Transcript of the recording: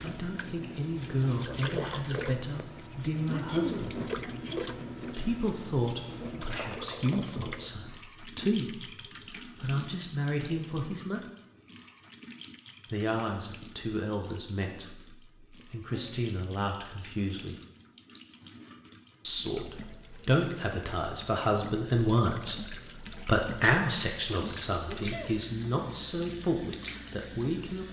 I don't think any girl ever had it better than my husband. People thought, perhaps you thought so, too, but I just married him for his money." The eyes of the two elders met, and Christina laughed confusedly. "Sword don't advertise for husband and wives, but our section of society is not so faultless that we can